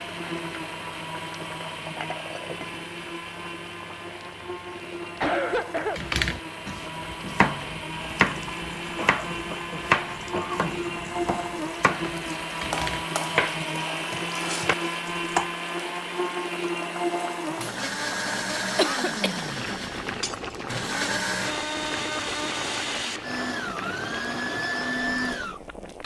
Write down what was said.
(no speech)